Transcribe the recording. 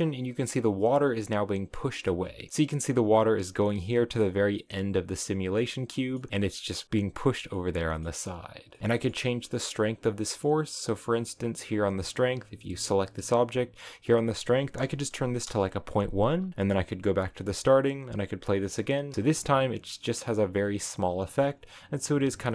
and you can see the water is now being pushed away. So you can see the water is going here to the very end of the simulation cube, and it's just being pushed over there on the side. And I could change the strength of this force. So for instance, here on the strength, if you select this object, here on the strength, I could just turn this to like a 0.1, and then I could go back to the starting, and I could play this again. So this time it just has a very small effect, and so it is kind of